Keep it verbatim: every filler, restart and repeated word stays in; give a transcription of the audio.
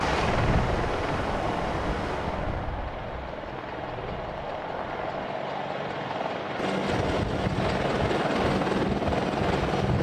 (no speech)